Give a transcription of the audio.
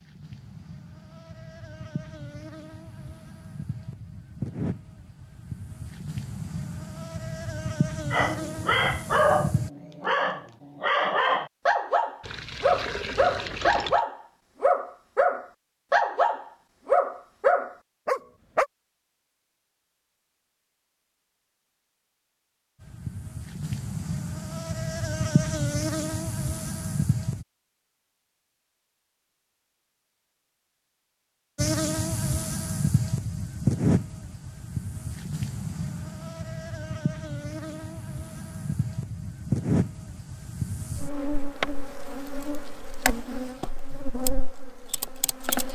(no speech)